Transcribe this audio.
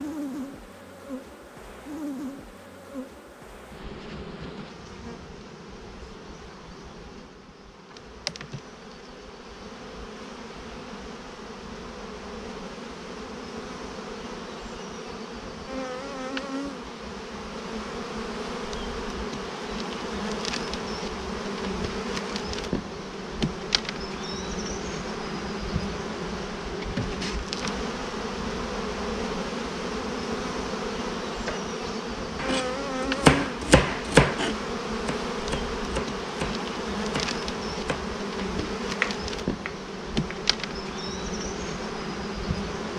(no speech)